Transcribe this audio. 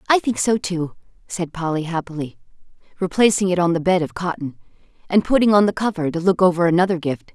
"I think so too," said Polly happily, replacing it on the bed of cotton and putting on the cover to look over another gift.